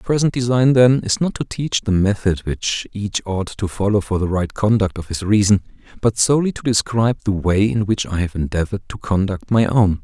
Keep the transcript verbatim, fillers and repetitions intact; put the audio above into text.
Present design, then, is not to teach the method which each ought to follow for the right conduct of his reason, but solely to describe the way in which I have endeavored to conduct my own.